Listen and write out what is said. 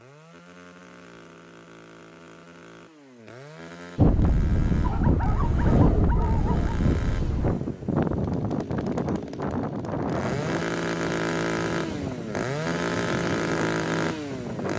(no speech)